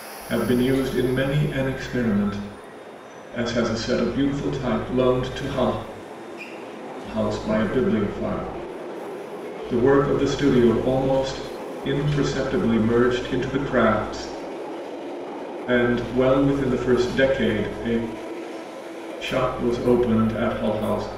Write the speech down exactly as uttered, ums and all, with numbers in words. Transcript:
have been used in many an experiment, as has a set of beautiful type loaned to Hull, housed by a bibliophile. The work of the studio almost imperceptibly merged into the crafts, and well within the first decade a shop was opened at Hull House